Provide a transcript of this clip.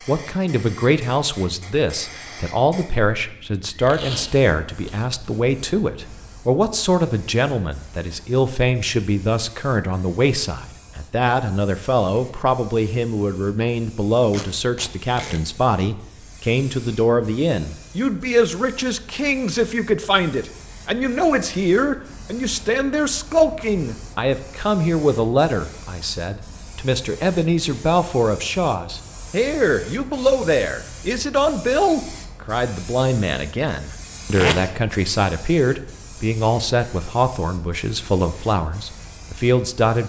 What kind of a great house was this, that all the parish should start and stare to be asked the way to it? Or what sort of a gentleman, that his ill fame should be thus current on the wayside? At that another fellow, probably him who had remained below to search the captain's body, came to the door of the inn. "You'd be as rich as kings if you could find it, and you know it's here, and you stand there skulking." "I have come here with a letter," I said, "to Mr. Ebenezer Balfour of Shaw's." "Here, you below there, is it on bill?" cried the blind man again. That countryside appeared, being all set with hawthorn bushes full of flowers, the fields dotted